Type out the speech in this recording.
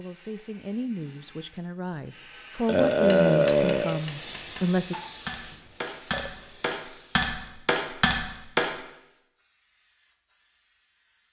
of facing any news which can arrive, for what news can come unless it